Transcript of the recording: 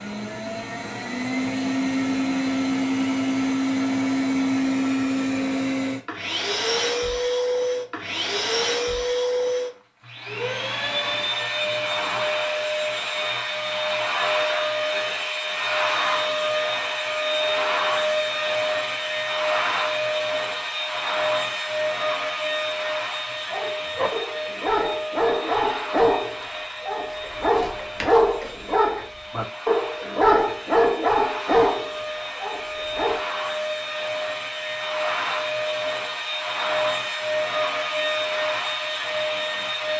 (no speech)